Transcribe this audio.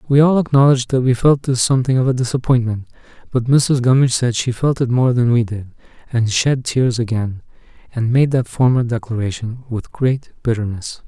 We all acknowledged that we felt this something of a disappointment, but Mrs. Gummidge said she felt it more than we did, and shed tears again, and made that former declaration with great bitterness.